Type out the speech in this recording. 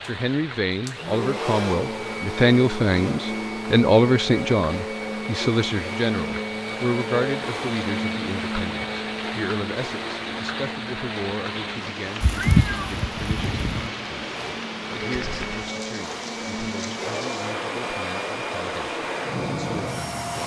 Sir Henry Vane, Oliver Cromwell, Nathaniel Fangs, and Oliver St. John, the Solicitor General, were regarded as the leaders of the Independents. The Earl of Essex, disgusted with the war of which he began to produce the pernicious consequences, adhered to the British attorneys and promoted every reasonable plan of accommodation.